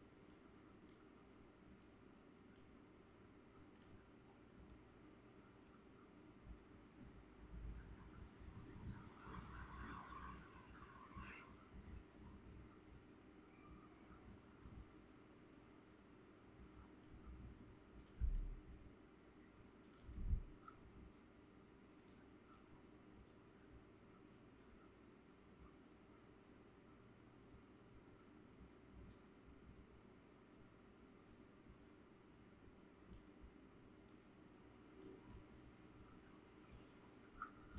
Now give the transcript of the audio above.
(no speech)